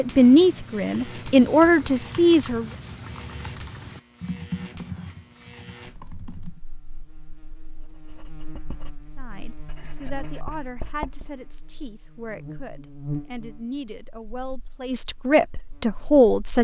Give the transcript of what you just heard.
beneath Grim in order to seize her. So that the otter had to set its teeth where it could, and it needed a well-placed grip to hold such